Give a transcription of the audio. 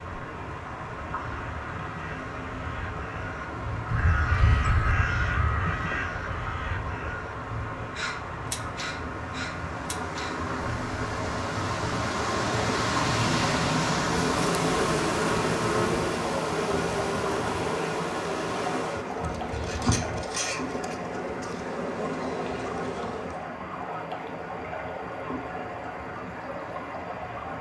(no speech)